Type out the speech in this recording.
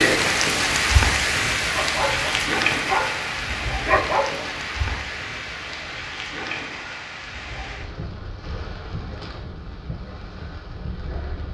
(no speech)